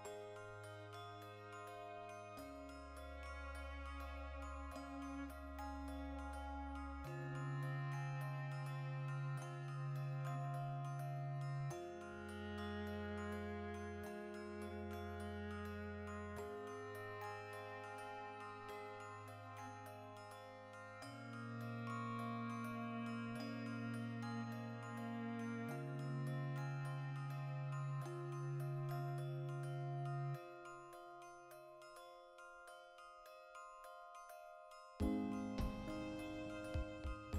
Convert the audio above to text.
(no speech)